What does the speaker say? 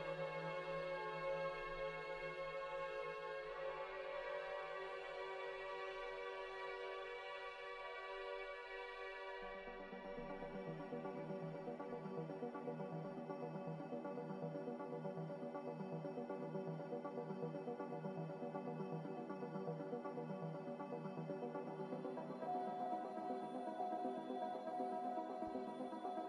(no speech)